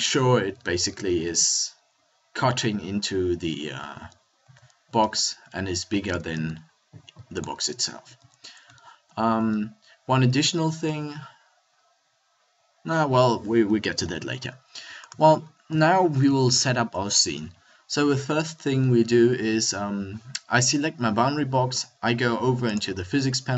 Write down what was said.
sure it basically is cutting into the box and is bigger than the box itself. One additional thing, well, we get to that later. Well, now we will set up our scene. So the first thing we do is I select my boundary box, I go over into the physics panel,